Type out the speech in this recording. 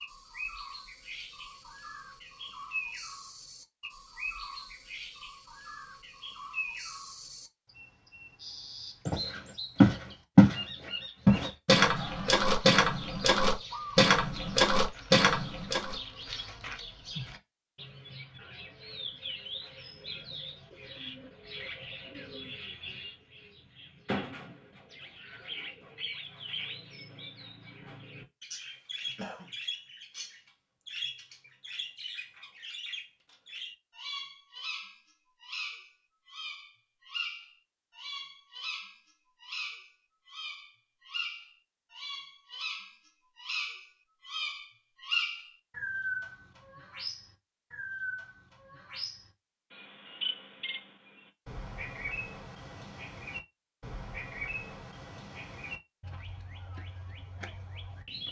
(no speech)